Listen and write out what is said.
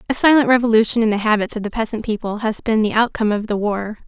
A silent revolution in the habits of the peasant people has been the outcome of the war.